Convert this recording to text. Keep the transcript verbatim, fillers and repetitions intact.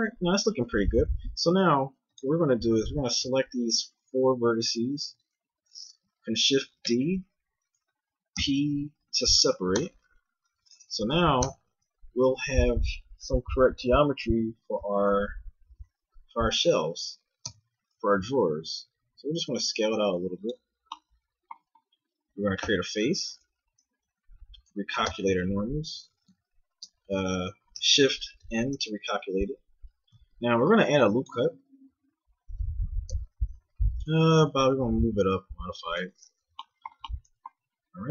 Alright, now that's looking pretty good. So now, what we're going to do is we're going to select these four vertices, and Shift D, P to separate. So now, we'll have some correct geometry for our, for our shelves, for our drawers. So we're just going to scale it out a little bit. We're going to create a face, recalculate our normals, uh, Shift N to recalculate it. Now we're going to add a loop cut. Uh, but we're going to move it up, modify it.